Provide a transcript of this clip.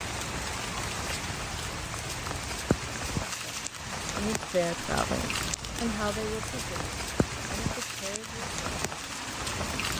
And it's their problem and how they will take it. And if it's